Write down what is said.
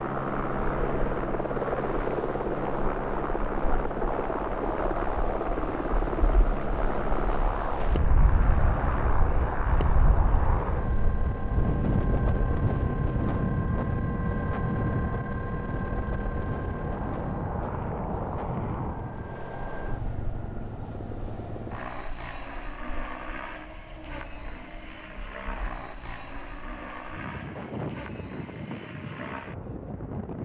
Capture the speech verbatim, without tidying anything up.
(no speech)